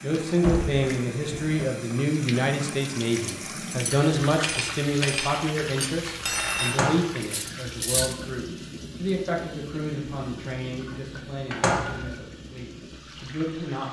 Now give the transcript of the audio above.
No single thing in the history of the new United States Navy has done as much to stimulate popular interest and belief in it as the world cruise. To the effect of the cruise upon the training, discipline, and effectiveness of the fleet, the good cannot